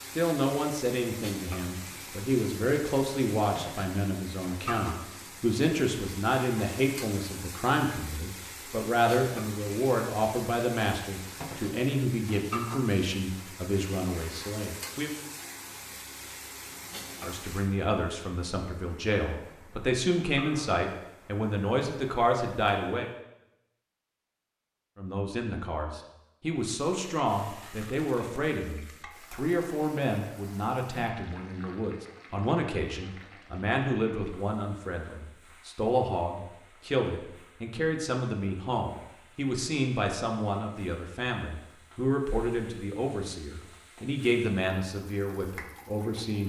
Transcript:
Still no one said anything to him, for he was very closely watched by men of his own county, whose interest was not in the hatefulness of the crime committed, but rather in the reward offered by the master to any who could give information of his runaway slave. To bring the others from the Sumterville jail, but they soon came in sight, and when the noise of the cars had died away from those in the cars, he was so strong that they were afraid of him. 3 or 4 men would not attack him when in the woods. On one occasion, a man who lived with one unfriendly stole a hog, killed it, and carried some of the meat home. He was seen by someone of the other family, who reported him to the overseer, and he gave the man a severe whipping. Overseeing